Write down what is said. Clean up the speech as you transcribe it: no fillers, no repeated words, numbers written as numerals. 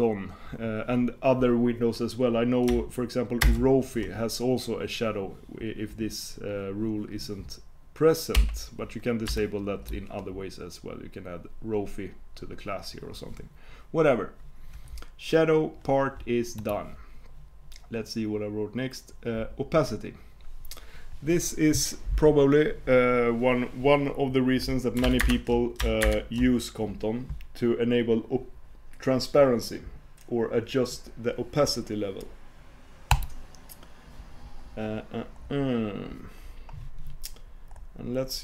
on and other windows as well. I know, for example, Rofi has also a shadow if this rule isn't present, but you can disable that in other ways as well. You can add Rofi to the class here or something. Whatever. Shadow part is done. Let's see what I wrote next. Opacity. This is probably one of the reasons that many people use Compton to enable transparency or adjust the opacity level. And let's